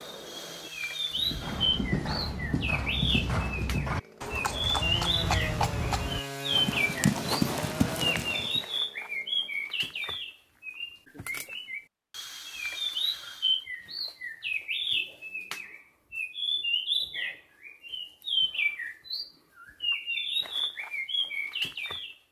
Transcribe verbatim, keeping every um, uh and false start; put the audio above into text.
(no speech)